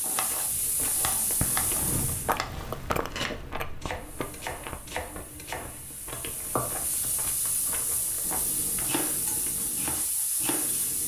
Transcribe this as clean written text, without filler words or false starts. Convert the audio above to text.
(no speech)